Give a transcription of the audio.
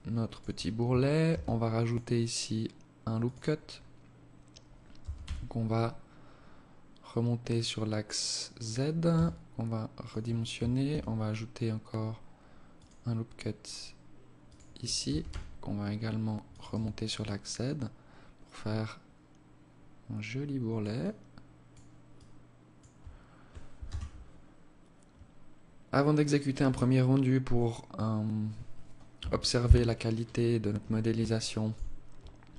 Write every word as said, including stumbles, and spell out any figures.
notre petit bourrelet. On va rajouter ici un loop cut. Donc on va remonter sur l'axe Z. On va redimensionner. On va ajouter encore un loop cut ici. On va également remonter sur l'axe Z pour faire un joli bourrelet. Avant d'exécuter un premier rendu pour euh, observer la qualité de notre modélisation,